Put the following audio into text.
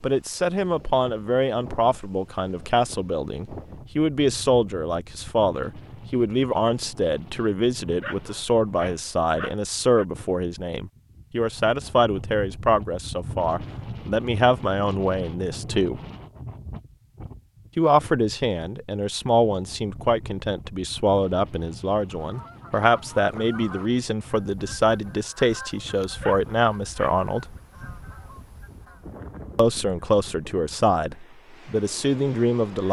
but it set him upon a very unprofitable kind of castle building. He would be a soldier like his father. He would leave Arnstead to revisit it with the sword by his side and a Sir before his name. You are satisfied with Harry's progress so far. Let me have my own way in this, too. Hugh offered his hand, and her small one seemed quite content to be swallowed up in his large one. Perhaps that may be the reason for the decided distaste he shows for it now, Mr. Arnold. Closer and closer to her side, but a soothing dream of delight